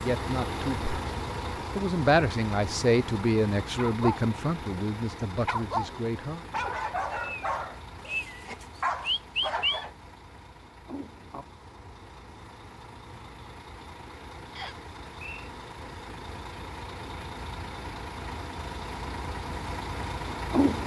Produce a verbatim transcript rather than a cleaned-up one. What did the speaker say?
yet not too. It was embarrassing, I say, to be inexorably confronted with Mister Butteridge's great heart.